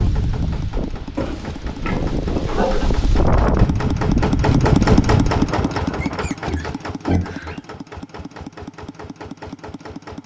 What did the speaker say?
(no speech)